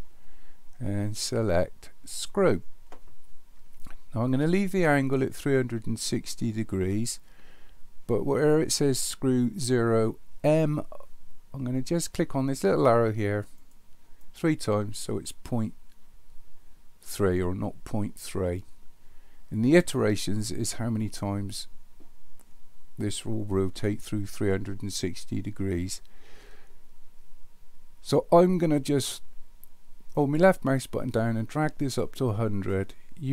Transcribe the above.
and select screw. Now I'm going to leave the angle at 360 degrees, but where it says screw 0M, I'm going to just click on this little arrow here 3 times, so it's 0.3 or 0.3. And the iterations is how many times this will rotate through 360 degrees. So I'm going to just hold my left mouse button down and drag this up to 100.